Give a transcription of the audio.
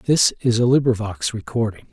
This is a LibriVox recording.